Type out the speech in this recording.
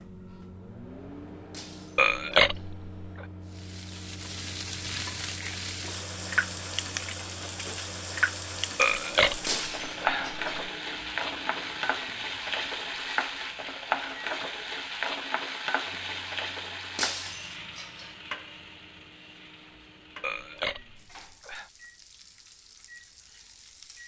(no speech)